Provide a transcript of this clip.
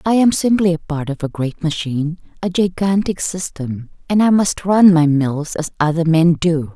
I am simply a part of a great machine, a gigantic system, and I must run my mills as other men do.